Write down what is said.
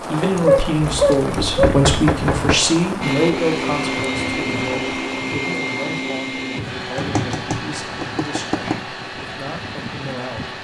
Even in repeating stories, whence we can foresee no ill consequences to the world, even in one's voluntary and discretion, if not of immorality.